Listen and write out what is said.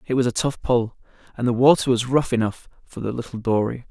It was a tough pull, and the water was rough enough for the little dory.